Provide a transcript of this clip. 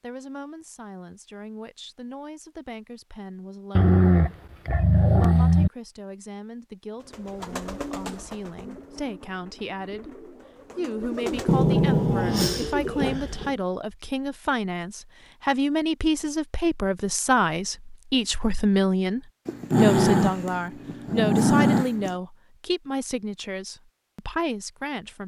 There was a moment's silence, during which the noise of the banker's pen was alone heard, while Monte Cristo examined the gilt moulding on the ceiling. "Stay, Count," he added. "You, who may be called the Emperor, if I claim the title of King of Finance, have you many pieces of paper of this size, each worth 1 million? No, said Danglars. No, decidedly no. Keep my signatures. A pious grant from